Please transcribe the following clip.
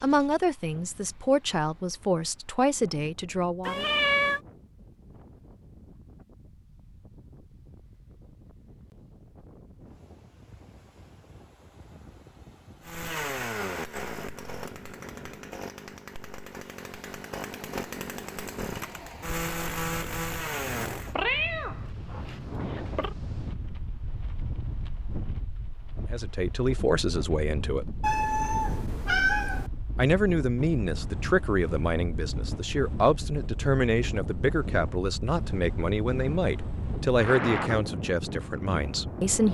Among other things, this poor child was forced twice a day to draw water. Hesitate till he forces his way into it. I never knew the meanness, the trickery of the mining business, the sheer obstinate determination of the bigger capitalists not to make money when they might, till I heard the accounts of Jeff's different mines.